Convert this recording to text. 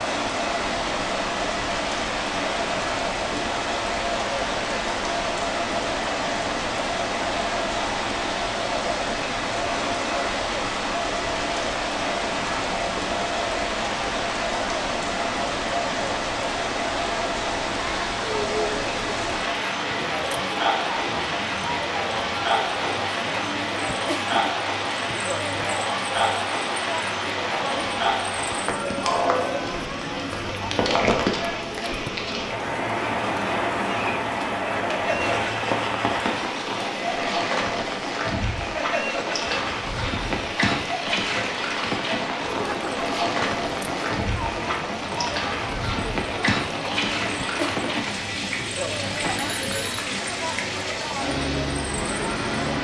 (no speech)